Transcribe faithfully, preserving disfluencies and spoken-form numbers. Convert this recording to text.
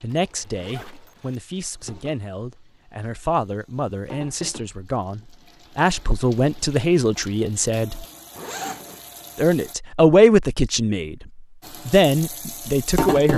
The next day, when the feast was again held, and her father, mother, and sisters were gone, Ashpuzzle went to the hazel tree and said, "Earn it, away with the kitchen maid." Then they took away her